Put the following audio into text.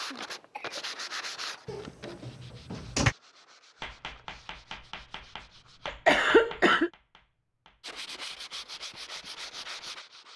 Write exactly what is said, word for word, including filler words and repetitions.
(no speech)